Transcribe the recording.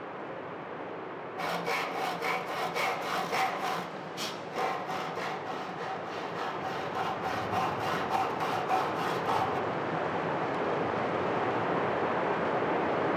(no speech)